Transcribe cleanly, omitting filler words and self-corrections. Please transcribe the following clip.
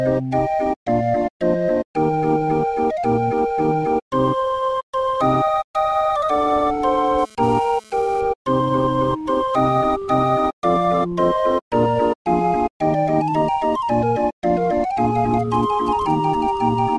(no speech)